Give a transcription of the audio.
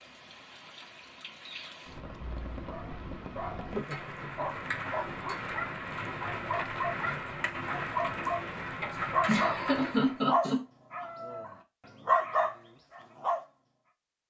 (no speech)